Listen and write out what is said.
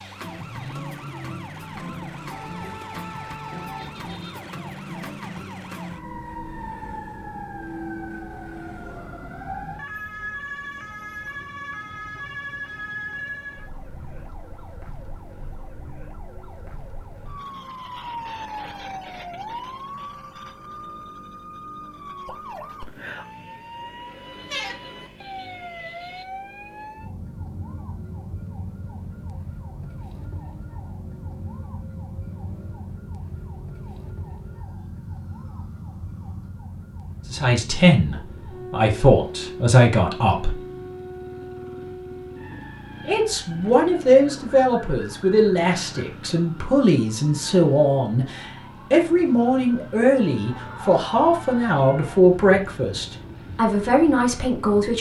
Size 10, I thought, as I got up. It's one of those developers with elastics and pulleys and so on. Every morning early for half an hour before breakfast. I have a very nice pink Goldrich